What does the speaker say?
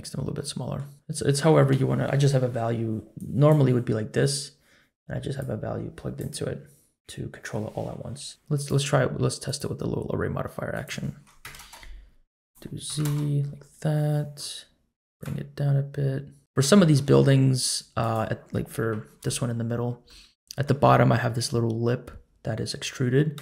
makes them a little bit smaller. It's however you want to. I just have a value. Normally it would be like this, and I just have a value plugged into it to control it all at once. Let's try it. Let's test it with the little array modifier action. Do Z like that. Bring it down a bit. For some of these buildings, like for this one in the middle, at the bottom I have this little lip that is extruded.